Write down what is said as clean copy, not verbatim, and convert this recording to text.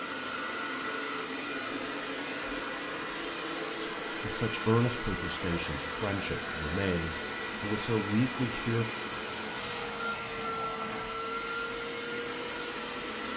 With such earnest protestation, friendship remained, who was so weakly fearful.